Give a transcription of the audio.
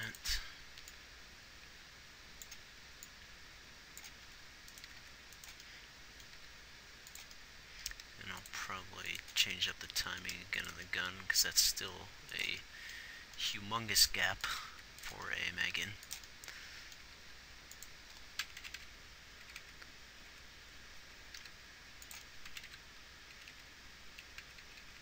And I'll probably change up the timing again on the gun, because that's still a humongous gap for a mag-in.